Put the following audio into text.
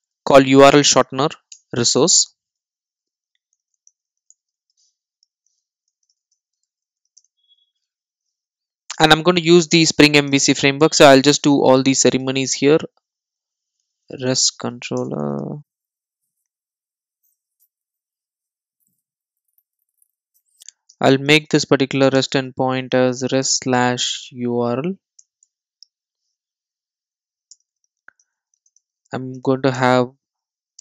called URL shortener resource. And I'm going to use the Spring MVC framework, so I'll just do all these ceremonies here. REST controller. I'll make this particular REST endpoint as REST/URL. I'm going to have